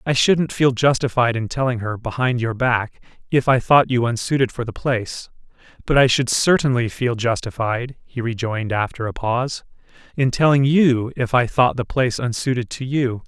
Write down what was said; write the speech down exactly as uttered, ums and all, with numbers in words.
I shouldn't feel justified in telling her behind your back if I thought you unsuited for the place. But I should certainly feel justified, he rejoined after a pause, in telling you if I thought the place unsuited to you.